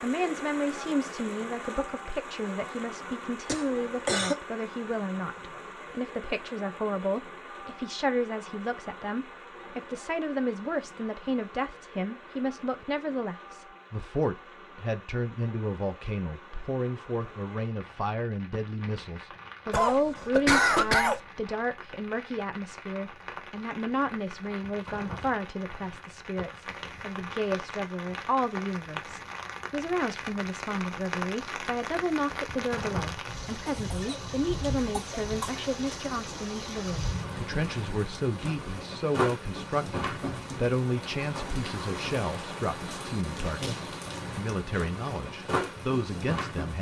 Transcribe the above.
A man's memory seems to me like a book of pictures that he must be continually looking at, whether he will or not. And if the pictures are horrible, if he shudders as he looks at them, if the sight of them is worse than the pain of death to him, he must look nevertheless. The fort had turned into a volcano, pouring forth a rain of fire and deadly missiles. The low, brooding sky, the dark and murky atmosphere, and that monotonous rain would have gone far to depress the spirits of the gayest reveler in all the universe. He was aroused from her despondent reverie by a double knock at the door below, and presently the neat little maidservant ushered Mr. Austen into the room. The trenches were so deep and so well constructed that only chance pieces of shell struck human targets. Military knowledge, those against them